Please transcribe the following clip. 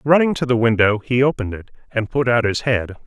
Running to the window, he opened it and put out his head,